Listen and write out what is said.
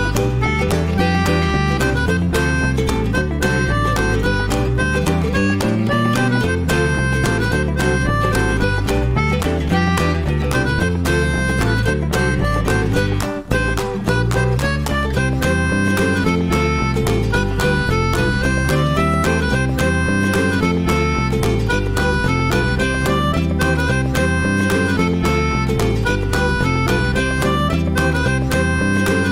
(no speech)